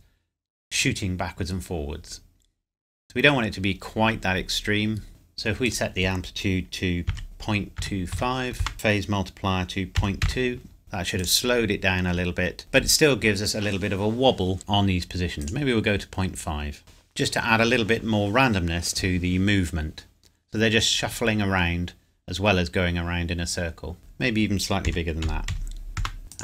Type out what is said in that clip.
shooting backwards and forwards. So we don't want it to be quite that extreme. So if we set the amplitude to 0.25, phase multiplier to 0.2, that should have slowed it down a little bit, but it still gives us a little bit of a wobble on these positions. Maybe we'll go to 0.5, just to add a little bit more randomness to the movement. So they're just shuffling around as well as going around in a circle. Maybe even slightly bigger than that.